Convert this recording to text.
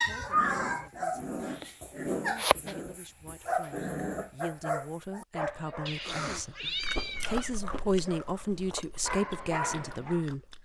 white flame, yielding water and carbonic acid. Cases of poisoning often due to escape of gas into the room